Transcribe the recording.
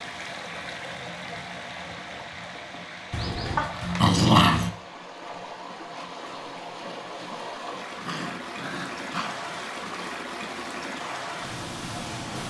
(no speech)